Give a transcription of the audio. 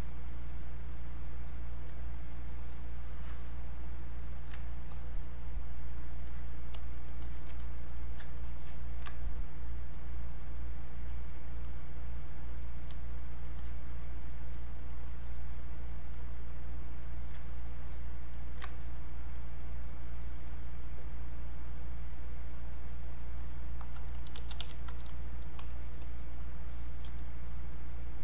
(no speech)